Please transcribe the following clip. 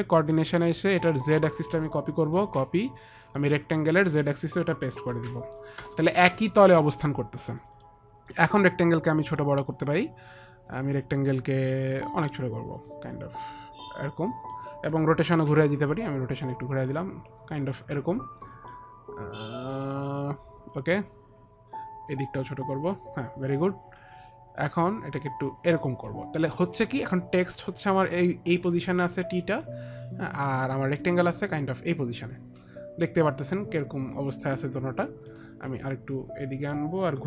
কোঅর্ডিনেশনে এসে এটার জেড অ্যাক্সিসটা আমি কপি করব, কপি আমি রেক্ট্যাঙ্গেলের জেড অ্যাক্সিসে এটা পেস্ট করে দিব। তাহলে একই তলে অবস্থান করতেছে। এখন রেক্ট্যাঙ্গেলকে আমি ছোট বড় করতে পারি, আমি রেক্ট্যাঙ্গেলকে অনেক ছোট করব কাইন্ড অফ এরকম, এবং রোটেশনও ঘুরে দিতে পারি, আমি রোটেশন একটু ঘুরে দিলাম কাইন্ড অফ এরকম। ওকে, এদিকটাও ছোট করব, হ্যাঁ ভেরি গুড। এখন এটাকে একটু এরকম করব। তাহলে হচ্ছে কি এখন টেক্সট হচ্ছে আমার এই পজিশনে আছে টিটা, আর আমার রেক্ট্যাঙ্গেল আছে কাইন্ড অফ এই পজিশনে। দেখতে পারতেছেন কীরকম অবস্থায় আছে দোনোটা। আমি আরেকটু এদিকে আনবো আর